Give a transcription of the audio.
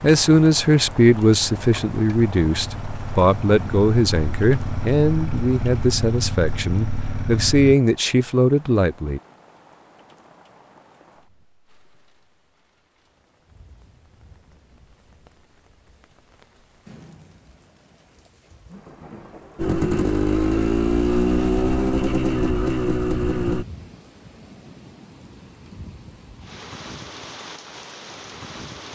As soon as her speed was sufficiently reduced, Bob let go his anchor, and we had the satisfaction of seeing that she floated lightly.